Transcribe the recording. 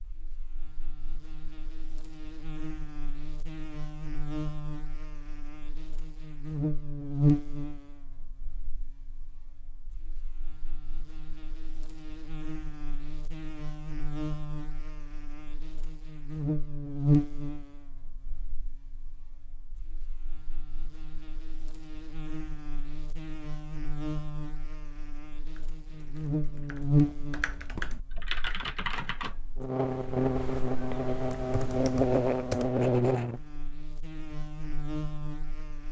(no speech)